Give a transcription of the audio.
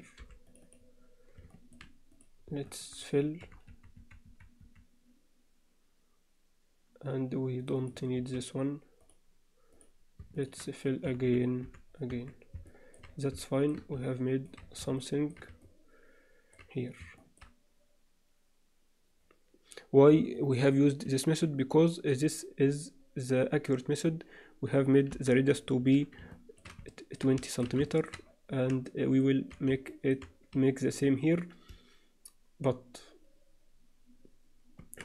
let's fill, and we don't need this one. Let's fill again. That's fine. We have made something here. Why we have used this method? Because this is the accurate method. We have made the radius to be 20 centimeter, and we will make the same here, but